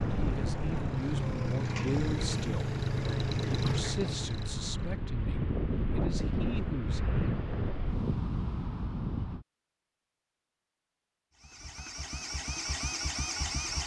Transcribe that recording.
He has even used me more cruelly still. He persists in suspecting me. It is he who's...